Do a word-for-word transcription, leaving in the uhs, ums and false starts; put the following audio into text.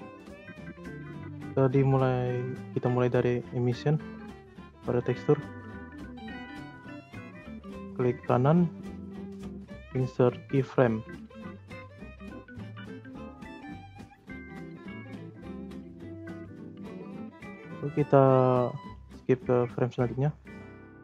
Tadi mulai kita mulai dari emission pada tekstur. Klik kanan, insert keyframe. Lalu kita skip ke frame selanjutnya.